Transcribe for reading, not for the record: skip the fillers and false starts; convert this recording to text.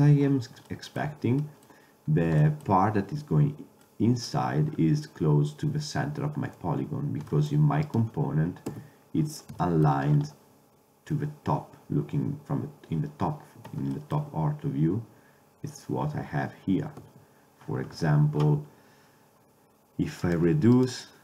I am expecting the part that is going inside is close to the center of my polygon, because in my component it's aligned to the top, looking from in the top ortho view. It's what I have here. For example, if I reduce